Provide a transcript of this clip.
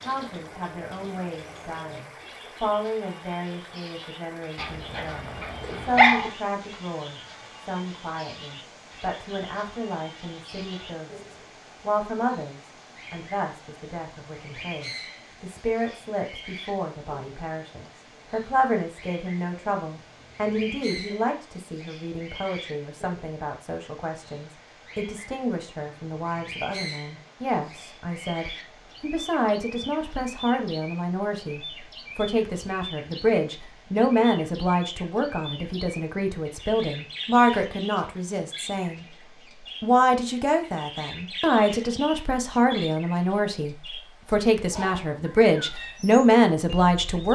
Houses have their own way of dying, falling as variously as the generations go, some with a tragic roar, some quietly, but to an afterlife in the city of ghosts, while from others, and thus is the death of Wickham Place, the spirit slips before the body perishes. Her cleverness gave him no trouble, and indeed he liked to see her reading poetry or something about social questions. It distinguished her from the wives of other men. Yes, I said, and besides, it does not press hardly on the minority. For take this matter of the bridge, no man is obliged to work on it if he doesn't agree to its building. Margaret could not resist saying, "Why did you go there, then?" Besides, it does not press hardly on the minority. For take this matter of the bridge, no man is obliged to work